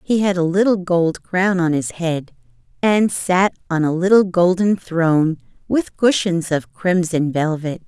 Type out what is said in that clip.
He had a little gold crown on his head and sat on a little golden throne with cushions of crimson velvet.